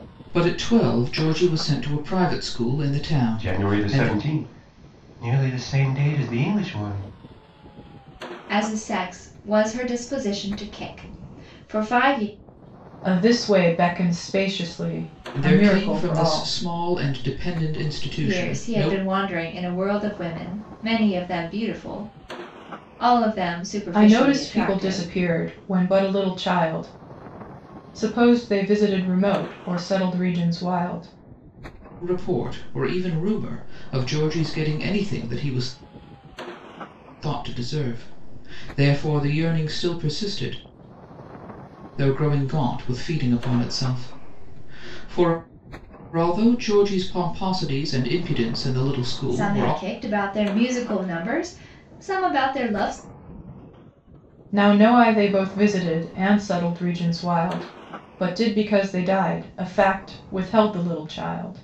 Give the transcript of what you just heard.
But at 12, Georgie was sent to a private school in the town. January the 17th. Nearly the same date as the English one. As the sex was her disposition to kick. For 5 years. This way beckons spaciously. There came from this small and dependent institution. Years he had been wandering in a world of women, many of them beautiful, all of them superficially attractive. I noticed people disappeared when but a little child. Supposed they visited remote or settled regions wild. Report, or even rumor, of Georgie's getting anything that he was thought to deserve. Therefore the yearning still persisted, though growing gaunt with feeding upon itself. For although Georgie's pomposities and impudence in the little school some had kicked about their musical numbers, some about their loves. Now know I they both visited and settled regions wild, but did because they died, a fact withheld the little child.